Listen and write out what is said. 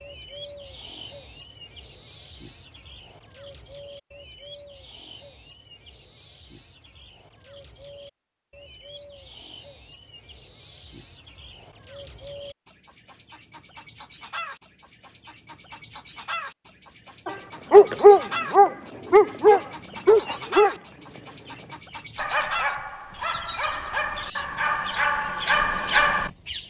(no speech)